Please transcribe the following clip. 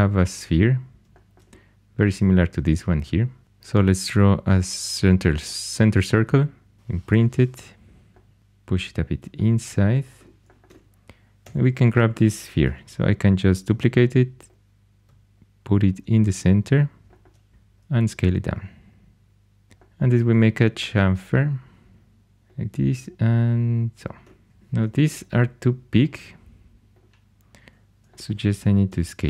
have a sphere very similar to this one here. So let's draw a center circle, imprint it, push it a bit inside. And we can grab this sphere. So I can just duplicate it, put it in the center, and scale it down. And this will make a chamfer like this, and so. Now these are too big. I suggest I need to scale